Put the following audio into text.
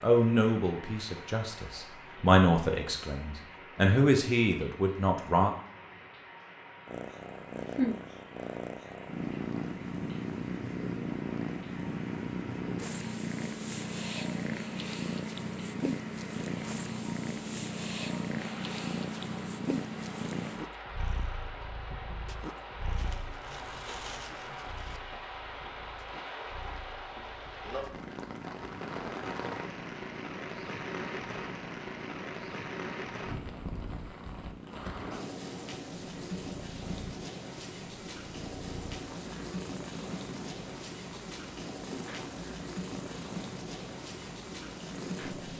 "O noble piece of justice!" mine author exclaims, "and who is he that would not rather